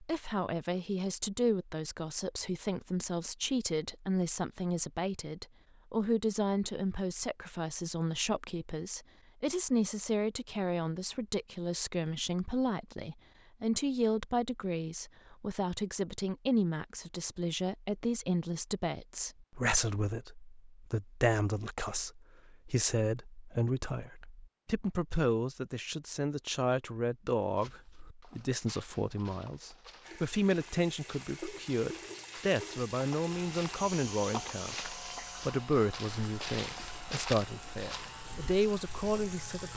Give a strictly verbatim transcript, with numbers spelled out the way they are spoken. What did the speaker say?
If, however, he has to do with those gossips who think themselves cheated unless something is abated, or who design to impose sacrifices on the shopkeepers, it is necessary to carry on this ridiculous skirmishing politely, and to yield by degrees, without exhibiting any marks of displeasure at these endless debates. "Wrestled with it, the damned little cuss," he said, and retired. Pippin proposed that they should send the child to Red Dog, a distance of forty miles, where female attention could be procured. Deaths were by no means uncommon in Roaring Camp, but a birth was a new thing, a starting fair. A day was accordingly set apart